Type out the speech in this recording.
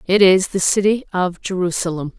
It is the city of Jerusalem.